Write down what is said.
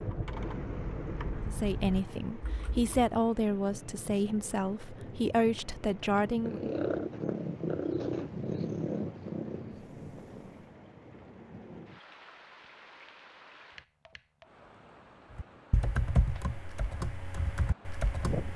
say anything. He said all there was to say himself. He urged that Jardine